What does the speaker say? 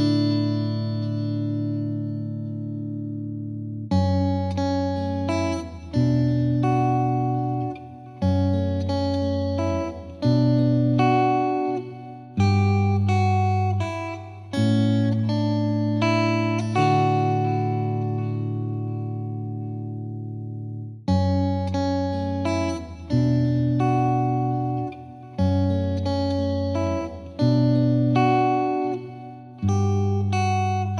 (no speech)